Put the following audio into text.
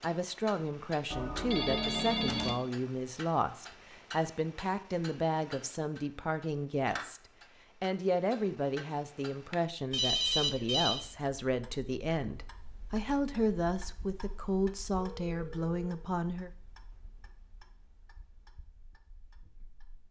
I have a strong impression, too, that the second volume is lost, has been packed in the bag of some departing guest, and yet everybody has the impression that somebody else has read to the end. I held her thus with the cold salt air blowing upon her.